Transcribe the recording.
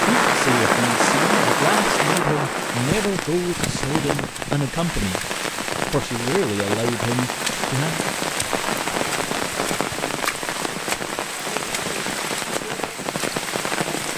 saith Nisi, at last made him never go to Snowdon unaccompanied, for she rarely allowed him to have